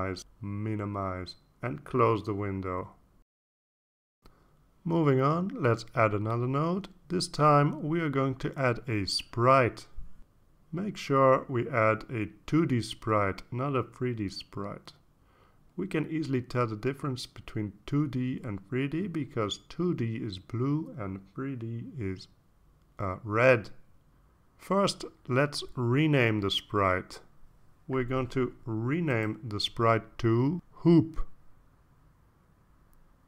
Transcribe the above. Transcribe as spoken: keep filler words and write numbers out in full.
minimize, and close the window. Moving on, let's add another node. This time we are going to add a sprite. Make sure we add a two D sprite, not a three D sprite. We can easily tell the difference between two D and three D because two D is blue and three D is uh, red. First, let's rename the sprite. We're going to rename the sprite to Hoop.